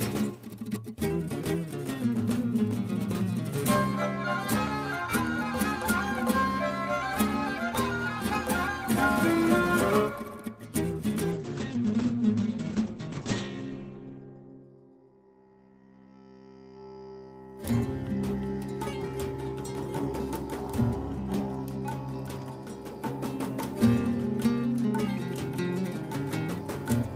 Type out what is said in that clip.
(no speech)